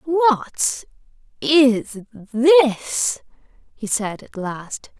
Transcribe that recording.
"What is this?" he said at last.